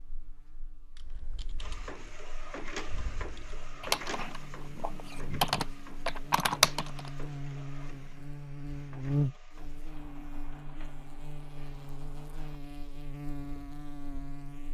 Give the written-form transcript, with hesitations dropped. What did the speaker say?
(no speech)